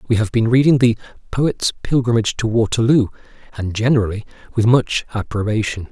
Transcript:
We have been reading The Poet's Pilgrimage to Waterloo, and generally with much approbation.